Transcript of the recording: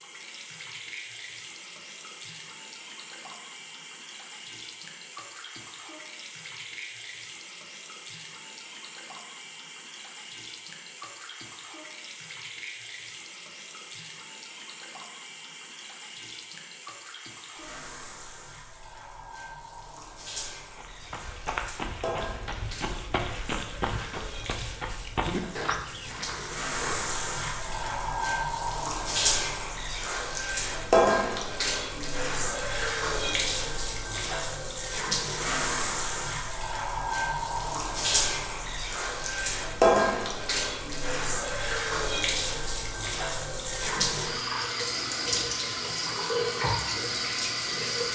(no speech)